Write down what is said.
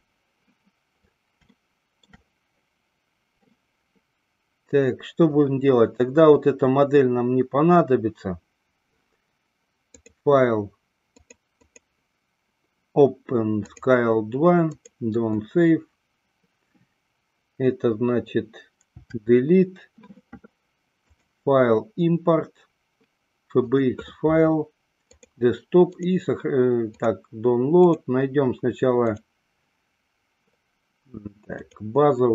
Так, что будем делать? Тогда вот эта модель нам не понадобится. Файл. Open SKL2. Don't save. Это значит delete. Файл import. FBX файл. Desktop и так, download. Найдем сначала так, базовый.